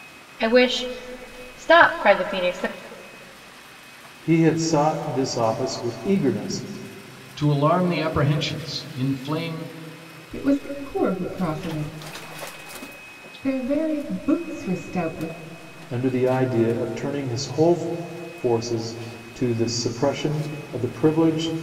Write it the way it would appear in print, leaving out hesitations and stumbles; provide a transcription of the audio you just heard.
I wish... Stop! Cried the Phoenix. He had sought this office with eagerness. To alarm the apprehensions, inflame... It was the poor who profited. Their very boots were stout with... Under the idea of turning his whole forces to the suppression of the privileged